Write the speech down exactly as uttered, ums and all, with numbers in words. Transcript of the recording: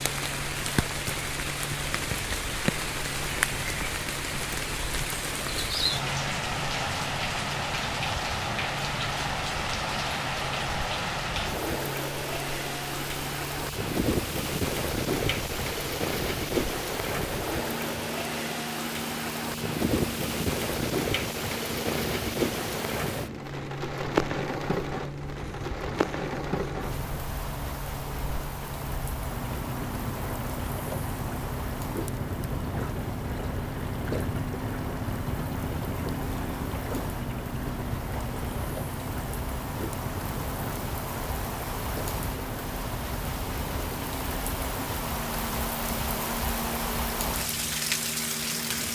(no speech)